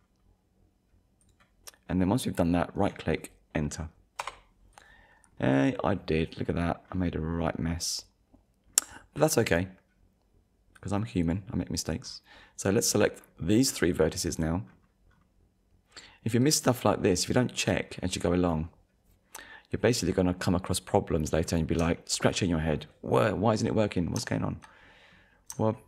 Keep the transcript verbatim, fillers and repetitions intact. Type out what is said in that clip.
And then once we've done that, right click, enter. Hey, I did. Look at that. I made a right mess. But that's okay, because I'm human. I make mistakes. So let's select these three vertices now. If you miss stuff like this, if you don't check as you go along, you're basically going to come across problems later and be like, scratching your head. Why, why isn't it working? What's going on? Well,